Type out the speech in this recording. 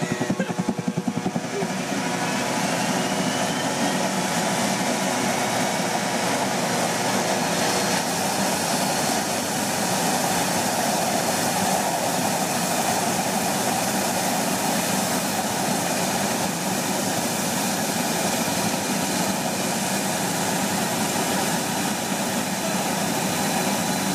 (no speech)